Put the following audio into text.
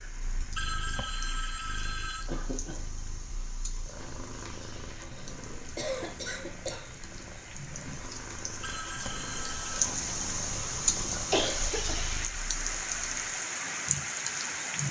(no speech)